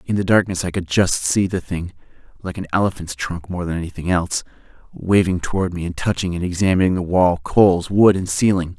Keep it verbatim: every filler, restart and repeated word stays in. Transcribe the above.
In the darkness, I could just see the thing, like an elephant's trunk more than anything else, waving toward me and touching and examining the wall, coals, wood, and ceiling.